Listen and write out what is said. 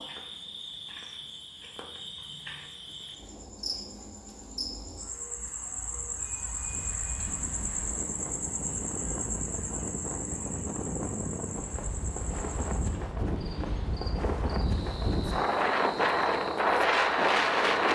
(no speech)